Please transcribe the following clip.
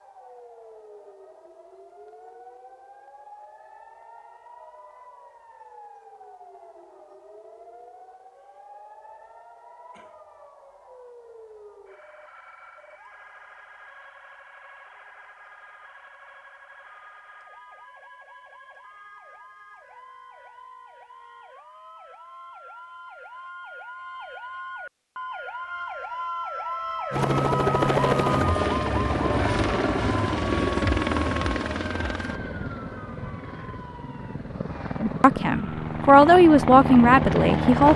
Him, for although he was walking rapidly, he halted